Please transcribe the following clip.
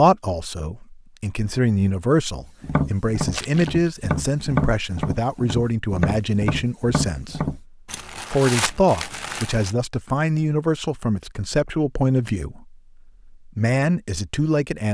Thought also, in considering the universal, embraces images and sense impressions without resorting to imagination or sense. For it is thought which has thus defined the universal from its conceptual point of view. Man is a two-legged animal